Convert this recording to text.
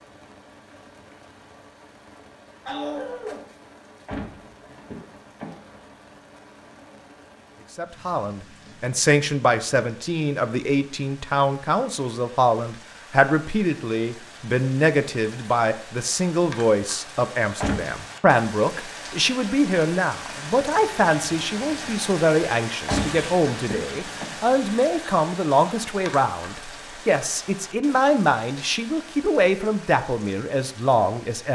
Except Holland, and sanctioned by 17 of the 18 town councils of Holland, had repeatedly been negatived by the single voice of Amsterdam. Cranbrook, she would be here now, but I fancy she won't be so very anxious to get home today, and may come the longest way round. Yes, it's in my mind she will keep away from Dapplemere as long as ever.